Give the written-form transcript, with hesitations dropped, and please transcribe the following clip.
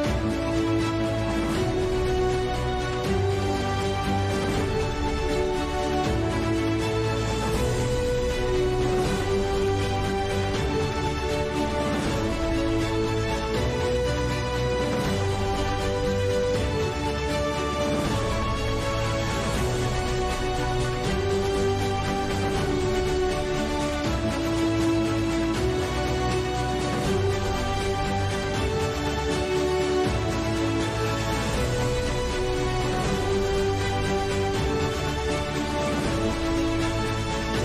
(no speech)